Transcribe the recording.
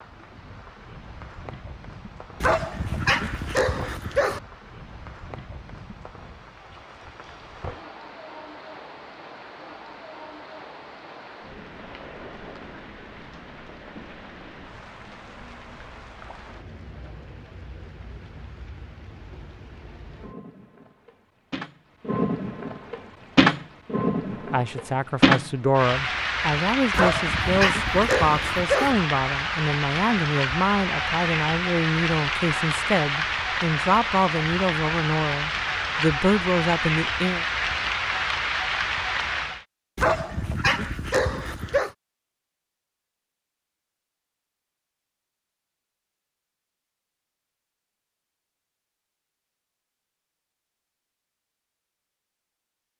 I should sacrifice to Dora. As always, Mrs. Bill's workbox for a sewing bottom, and in my agony of mind, I tied an ivory needle case instead, and dropped all the needles over Nora. The bird rose up in the air.